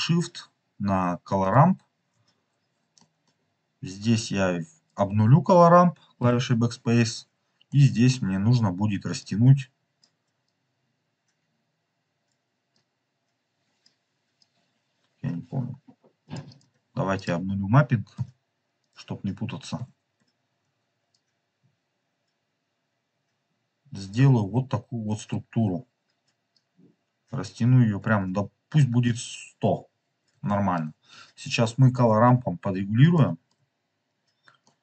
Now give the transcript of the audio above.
Shift на Color Ramp. Здесь я обнулю Color Ramp клавишей Backspace. И здесь мне нужно будет растянуть я не помню. Давайте обнулю маппинг, чтобы не путаться. Сделаю вот такую вот структуру. Растяну ее прям, да пусть будет 100. Нормально. Сейчас мы Color Ramp подрегулируем.